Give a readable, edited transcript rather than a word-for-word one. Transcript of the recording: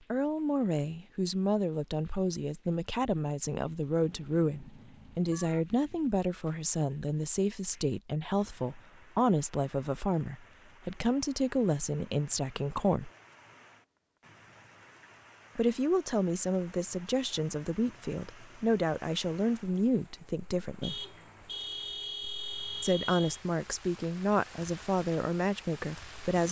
Earle Moray, whose mother looked on poesy as the macadamizing of the road to ruin, and desired nothing better for her son than the safe estate and healthful, honest life of a farmer, had come to take a lesson in stacking corn. But if you will tell me some of the suggestions of the wheat field, no doubt I shall learn from you to think differently," said honest Mark, speaking not as a father or matchmaker, but as